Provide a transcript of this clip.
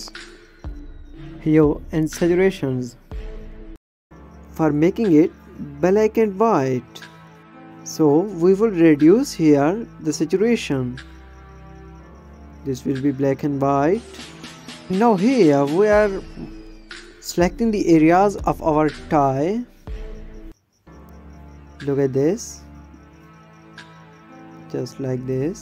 hue and saturations for making it black and white. So we will reduce here the saturation. This will be black and white. Now here we are selecting the areas of our tie. Look at this, just like this.